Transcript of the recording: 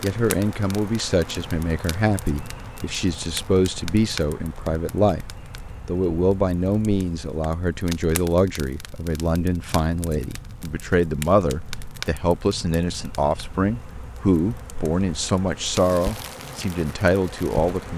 Yet her income will be such as may make her happy, if she is disposed to be so in private life, though it will by no means allow her to enjoy the luxury of a London fine lady. Who betrayed the mother, the helpless and innocent offspring, who, born in so much sorrow, seemed entitled to all the